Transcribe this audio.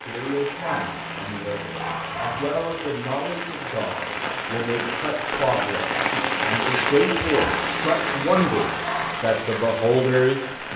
They have, as well as the knowledge of God, will make such progress and will bring forth such wonders that the beholders